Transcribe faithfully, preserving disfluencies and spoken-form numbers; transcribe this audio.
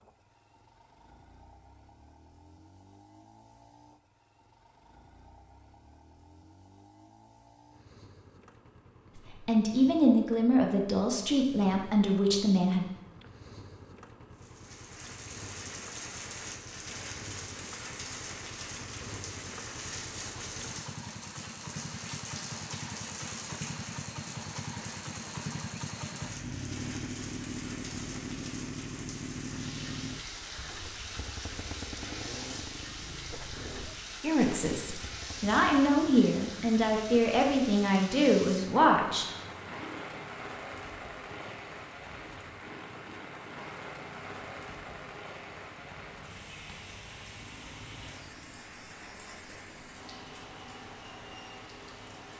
And even in the glimmer of the dull street lamp under which the man had appearances, that I am known here, and I fear everything I do is watched.